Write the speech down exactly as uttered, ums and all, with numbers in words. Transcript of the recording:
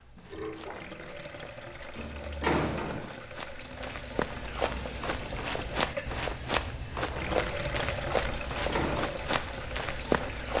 (no speech)